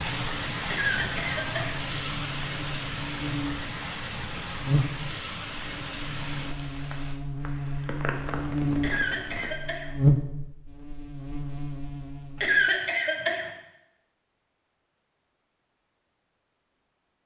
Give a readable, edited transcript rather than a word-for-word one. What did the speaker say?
(no speech)